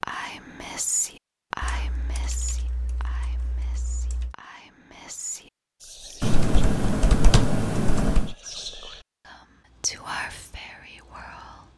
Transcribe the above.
I miss you. I miss you. I miss you. I miss you. Welcome to our fairy world.